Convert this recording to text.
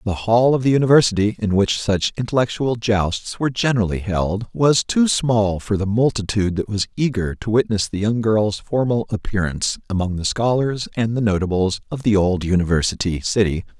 The hall of the university in which such intellectual jousts were generally held was too small for the multitude that was eager to witness the young girl's formal appearance among the scholars and the notables of the old university city